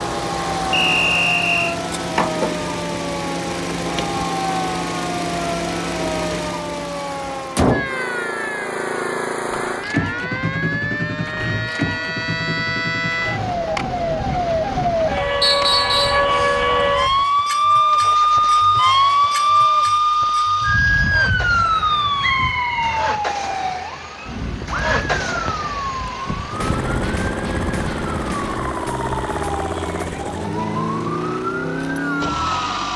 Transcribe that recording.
(no speech)